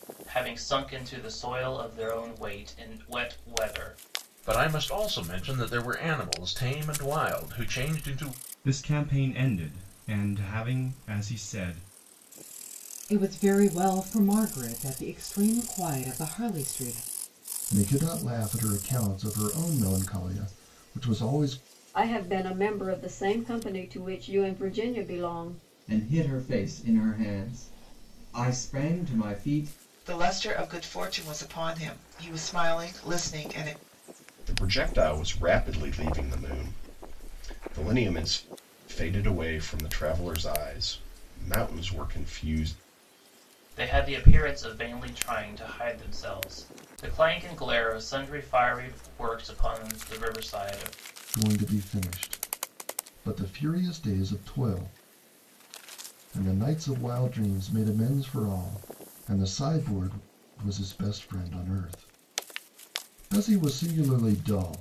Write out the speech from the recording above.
having sunk into the soil of their own weight in wet weather. But I must also mention that there were animals, tame and wild, who changed into... This campaign ended, and having, as he said... It was very well for Margaret that the extreme quiet of the Harley Street... And he could not laugh at her accounts of her own melancholia, which was always... I have been a member of the same company to which you and Virginia belong. And hid her face in her hands. I sprang to my feet. The luster of good fortune was upon him. He was smiling, listening, and The projectile was rapidly leaving the moon. The lineaments faded away from the traveler's eyes. Mountains were confused. They had the appearance of vainly trying to hide themselves. The clank and glare of sundry fiery works upon the riverside going to be finished. But the furious days of toil and the nights of wild dreams made amends for all, and the sideboard was his best friend on earth. As he was singularly dull,